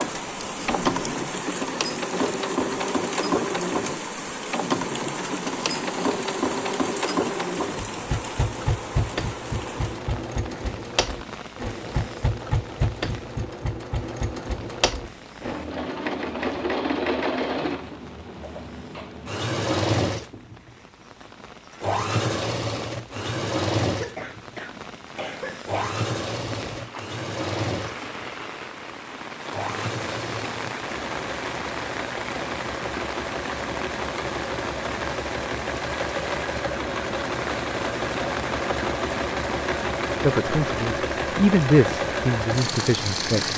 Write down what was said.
But for 20, even this seems an insufficient step.